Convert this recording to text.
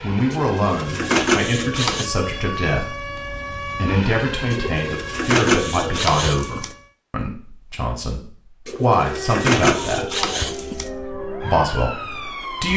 When we were alone, I introduced the subject of death, and endeavored to maintain that the fear of it might be got over. Johnson: why, something about that. Boswell: do you